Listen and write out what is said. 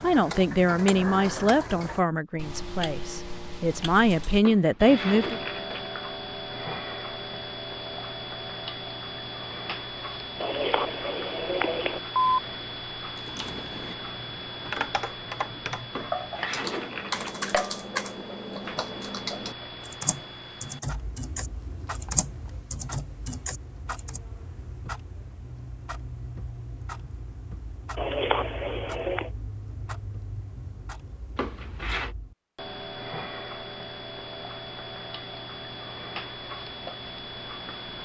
I don't think there are many mice left on Farmer Green's place. It's my opinion that they've moved.